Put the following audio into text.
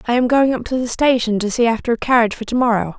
I am going up to the station to see after a carriage for tomorrow.